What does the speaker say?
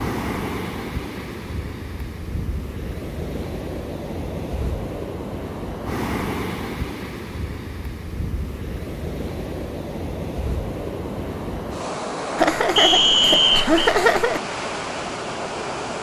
(no speech)